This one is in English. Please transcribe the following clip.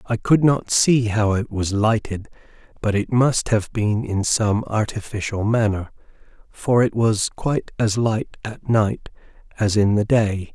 I could not see how it was lighted, but it must have been in some artificial manner, for it was quite as light at night as in the day,